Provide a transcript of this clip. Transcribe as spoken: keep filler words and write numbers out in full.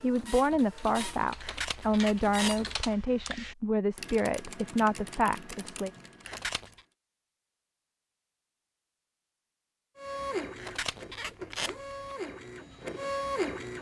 He was born in the far south, on the D'Arnaud plantation, where the spirit, if not the fact, of slavery.